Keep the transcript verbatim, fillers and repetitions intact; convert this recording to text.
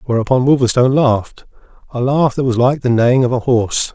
Whereupon Wolverstone laughed, a laugh that was like the neighing of a horse.